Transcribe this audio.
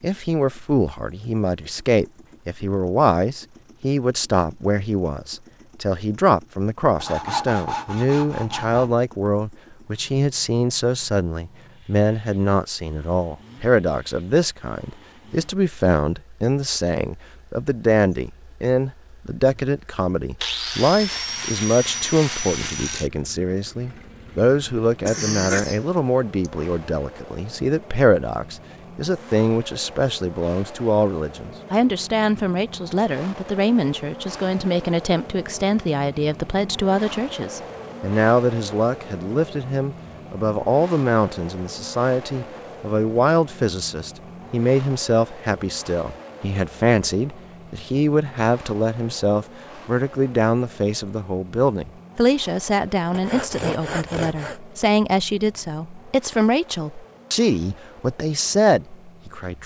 If he were foolhardy, he might escape. If he were wise, he would stop where he was, till he dropped from the cross like a stone. The new and childlike world which he had seen so suddenly, men had not seen at all. Paradox of this kind is to be found in the saying of the dandy in the decadent comedy, "Life is much too important to be taken seriously." Those who look at the matter a little more deeply or delicately see that paradox is a thing which especially belongs to all religions. I understand from Rachel's letter that the Raymond Church is going to make an attempt to extend the idea of the pledge to other churches. And now that his luck had lifted him above all the mountains in the society of a wild physicist, he made himself happy still. He had fancied that he would have to let himself vertically down the face of the whole building. Felicia sat down and instantly opened the letter, saying as she did so, "It's from Rachel." "See what they said," he cried